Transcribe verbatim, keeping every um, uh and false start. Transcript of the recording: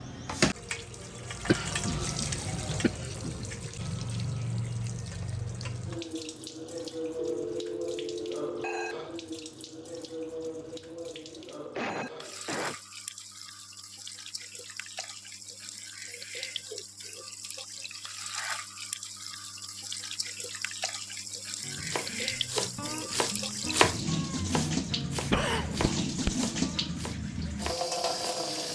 (no speech)